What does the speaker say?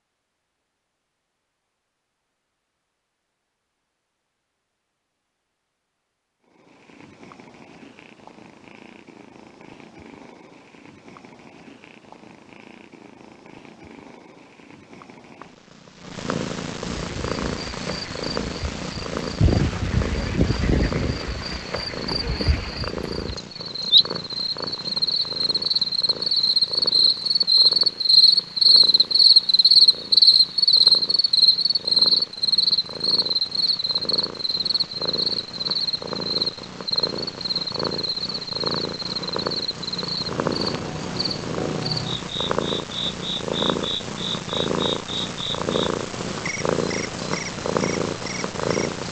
(no speech)